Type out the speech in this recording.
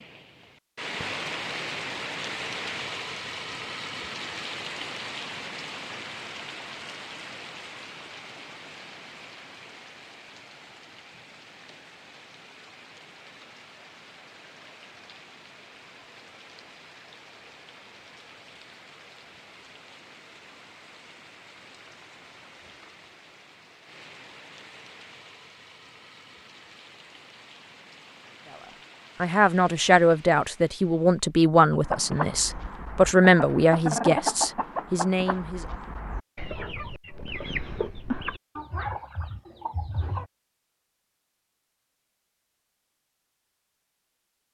I have not a shadow of doubt that he will want to be one with us in this. But remember, we are his guests. His name, his...